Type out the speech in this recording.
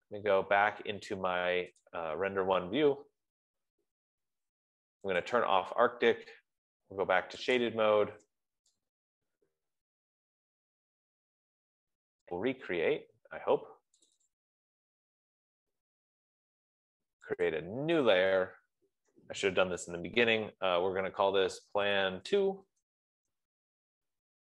Let me go back into my render one view. I'm going to turn off Arctic. We'll go back to shaded mode. We'll recreate, I hope. Create a new layer. I should have done this in the beginning. We're going to call this plan 2.